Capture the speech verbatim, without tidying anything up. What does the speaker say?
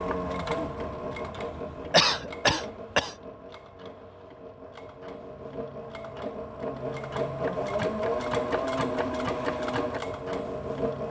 You